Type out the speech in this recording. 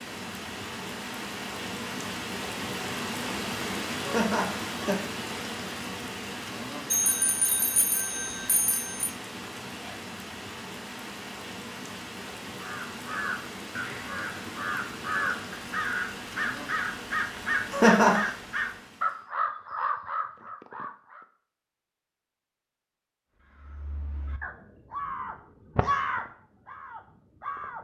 (no speech)